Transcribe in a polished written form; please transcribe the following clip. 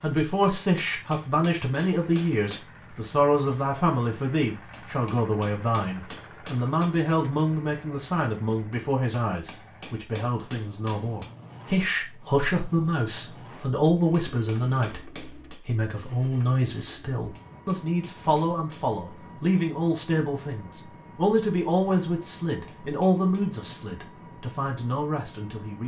And before Sish hath banished many of the years, the sorrows of thy family for thee shall go the way of thine. And the man beheld Mung making the sign of Mung before his eyes, which beheld things no more. Hish husheth the mouse, and all the whispers in the night. He maketh all noises still. Must needs follow and follow, leaving all stable things, only to be always with Slid, in all the moods of Slid, to find no rest until he